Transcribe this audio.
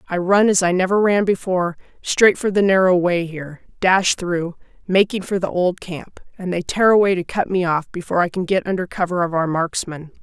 I run as I never ran before, straight for the narrow way here, dash through, making for the old camp, and they tear away to cut me off before I can get under cover of our marksmen.